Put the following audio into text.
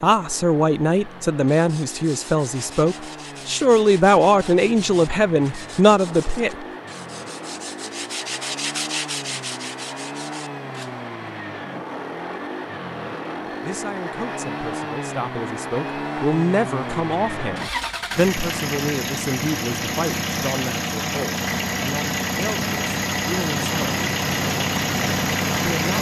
"Ah, Sir White Knight," said the man whose tears fell as he spoke, "surely thou art an angel of heaven, not of the pit." "This iron coat," said Percival, stopping as he spoke, "will never come off him." Then Percival knew that this indeed was the fight which John Madge foretold, and that if he failed in this, even in